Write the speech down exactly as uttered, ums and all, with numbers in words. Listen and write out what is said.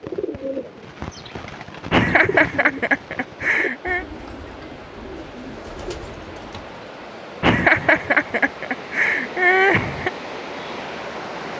(no speech)